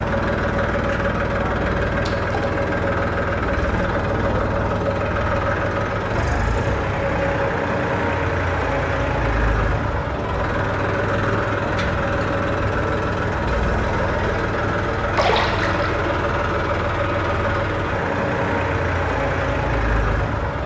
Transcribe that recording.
(no speech)